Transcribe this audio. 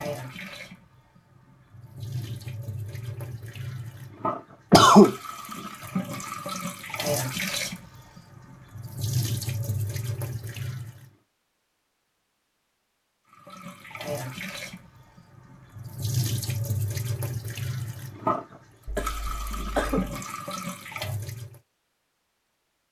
(no speech)